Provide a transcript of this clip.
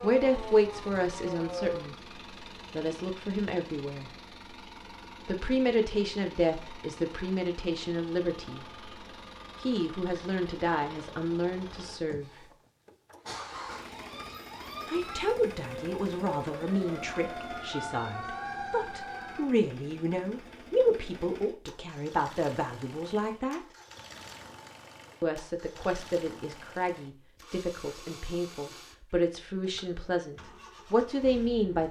Where death waits for us is uncertain. Let us look for him everywhere. The premeditation of death is the premeditation of liberty. He who has learned to die has unlearned to serve. I told Daddy it was rather a mean trick, she sighed. But really, you know, new people ought to carry about their valuables like that. To us that the quest of it is craggy, difficult, and painful, but its fruition pleasant. What do they mean by